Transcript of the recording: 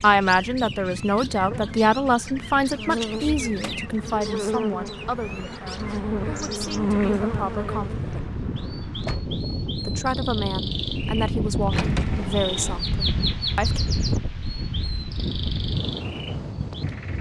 I imagine that there is no doubt that the adolescent finds it much easier to confide in someone other than the parents who would seem to be the proper confidant. The tread of a man, and that he was walking very softly.